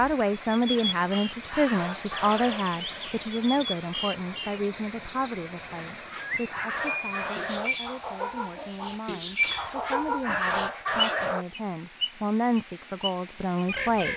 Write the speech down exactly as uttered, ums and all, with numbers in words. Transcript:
brought away some of the inhabitants as prisoners with all they had, which was of no great importance by reason of the poverty of the place, which exerciseth no other trade than working in the mines, but some of the inhabitants constantly attend, while none seek for gold but only slaves.